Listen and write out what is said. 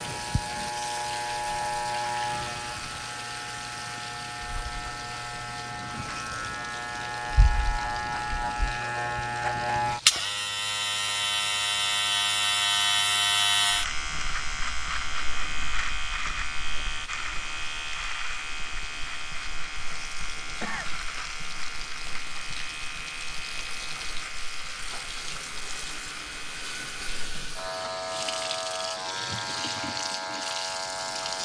(no speech)